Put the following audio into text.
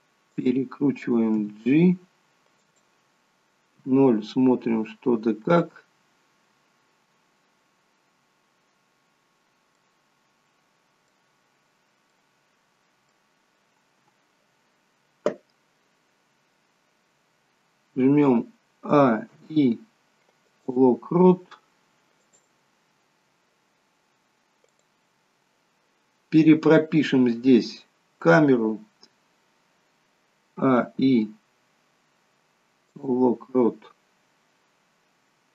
Перекручиваем G. 0. Смотрим, что да как. Жмем А и локрут. Перепропишем здесь камеру А и локрут.